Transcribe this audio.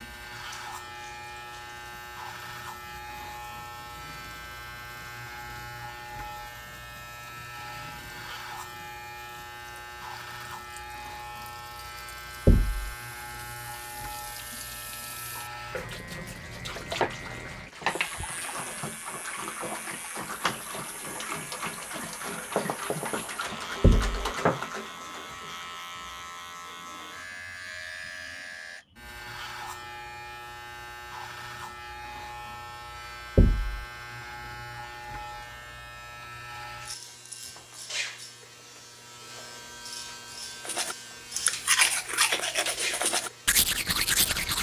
(no speech)